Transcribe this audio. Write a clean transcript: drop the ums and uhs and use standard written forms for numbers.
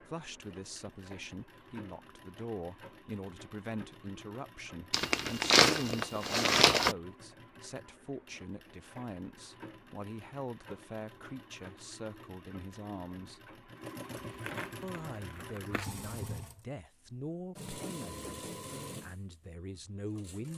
Flushed with this supposition, he locked the door, in order to prevent interruption, and stealing himself under his clothes, set fortune at defiance, while he held the fair creature circled in his arms. Why, there is neither death nor pain, and there is no wind